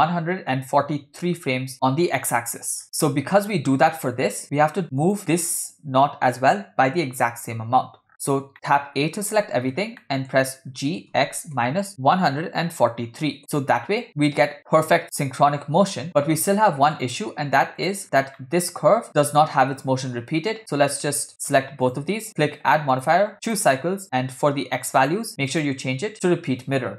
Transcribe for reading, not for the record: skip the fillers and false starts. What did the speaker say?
143 frames on the x-axis. So because we do that for this, we have to move this knot as well by the exact same amount. So tap A to select everything and press GX minus 143. So that way we get perfect synchronic motion, but we still have one issue, and that is that this curve does not have its motion repeated. So let's just select both of these, click add modifier, choose cycles, and for the X values, make sure you change it to repeat mirror.